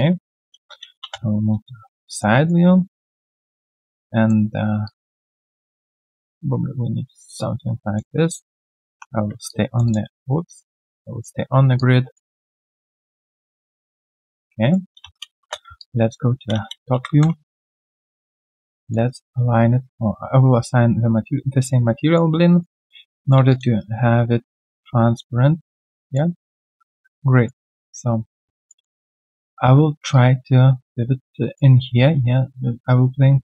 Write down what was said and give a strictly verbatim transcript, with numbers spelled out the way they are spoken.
Okay, I will move to side view, and uh, probably we need something like this. I will stay on the whoops. I will stay on the grid. Okay, let's go to the top view. Let's align it. Oh, I will assign the material, the same material blend in order to have it transparent. Yeah, great. So I will try to pivot in here. Yeah, I will bring